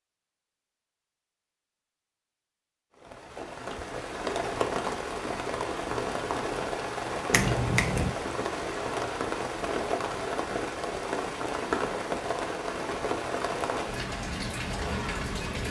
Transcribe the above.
(no speech)